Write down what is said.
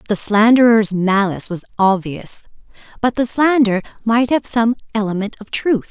The slanderer's malice was obvious, but the slander might have some element of truth.